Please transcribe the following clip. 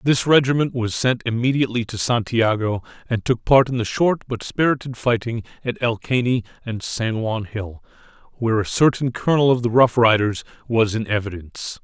This regiment was sent immediately to Santiago and took part in the short but spirited fighting at El Caney and San Juan Hill, where a certain colonel of the Rough Riders was in evidence.